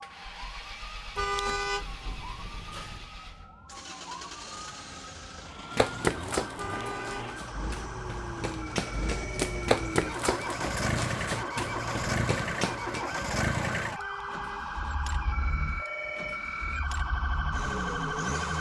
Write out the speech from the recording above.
(no speech)